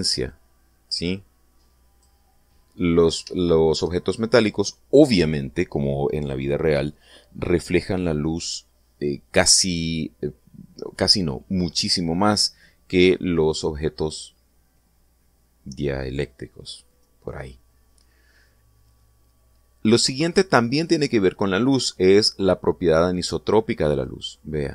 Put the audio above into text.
¿sí? Los objetos metálicos, obviamente, como en la vida real, reflejan la luz muchísimo más que los objetos dieléctricos, por ahí. Lo siguiente también tiene que ver con la luz, es la propiedad anisotrópica de la luz. Vea,